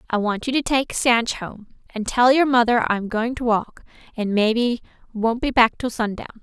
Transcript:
I want you to take Sanj home and tell your mother I'm going to walk and maybe won't be back till sundown.